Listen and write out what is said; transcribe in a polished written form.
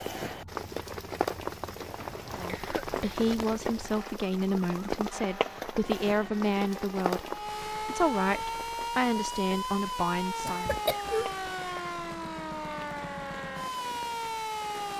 He was himself again in a moment, and said, with the air of a man of the world, "It's all right. I understand on a blind side."